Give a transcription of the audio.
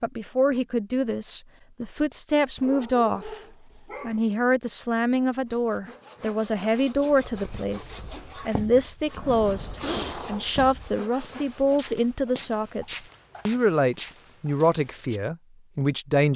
But before he could do this, the footsteps moved off, and he heard the slamming of a door. There was a heavy door to the place, and this they closed, and shoved the rusty bolt into the socket. You relate neurotic fear, in which danger